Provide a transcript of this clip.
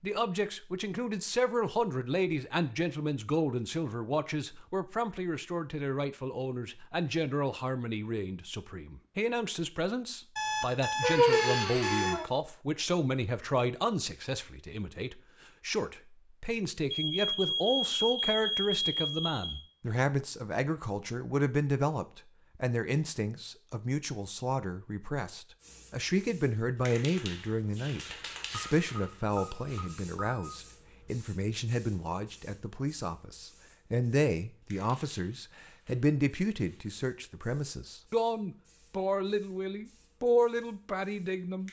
The objects, which included several hundred ladies' and gentlemen's gold and silver watches, were promptly restored to their rightful owners, and general harmony reigned supreme. He announced his presence by that gentle Rumboldian cough, which so many have tried unsuccessfully to imitate. Short, painstaking, yet with all so characteristic of the man. Their habits of agriculture would have been developed, and their instincts of mutual slaughter repressed. A shriek had been heard by a neighbor during the night. Suspicion of foul play had been aroused. Information had been lodged at the police office, and they, the officers, had been deputed to search the premises. Gone! Poor little Willie! Poor little Paddy Dignam!